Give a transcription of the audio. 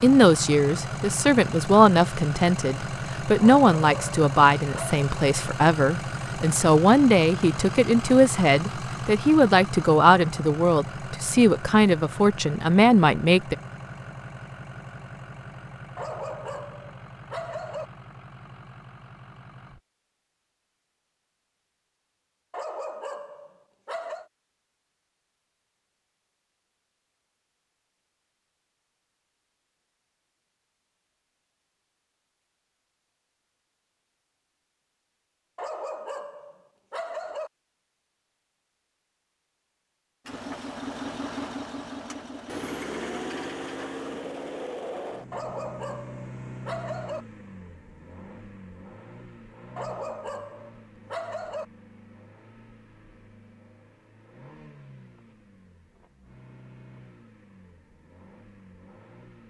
In those years, the servant was well enough contented, but no one likes to abide in the same place forever, and so one day he took it into his head that he would like to go out into the world to see what kind of a fortune a man might make there.